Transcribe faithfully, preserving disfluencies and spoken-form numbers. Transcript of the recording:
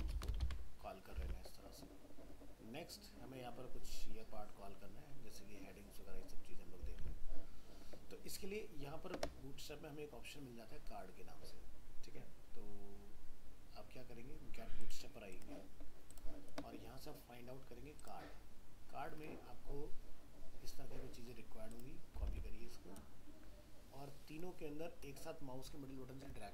Call कर रहे हैं इस तरह से। नेक्स्ट हमें यहाँ पर कुछ ये पार्ट कॉल करना है, जैसे कि हेडिंग्स वगैरह ये सब चीज़ें हम लोग देख रहे हैं। तो इसके लिए यहाँ पर बूटस्ट्रैप में हमें एक ऑप्शन मिल जाता है कार्ड के नाम से, ठीक है। तो आप क्या करेंगे, गेट बूटस्ट्रैप पर आएंगे और यहाँ से आप फाइंड आउट करेंगे कार्ड। कार्ड में आपको इस तरह की चीज़ें रिक्वायर्ड होंगी, कॉपी करिए इसको और तीनों के अंदर एक साथ माउस के मिडिल बटन से ड्रैग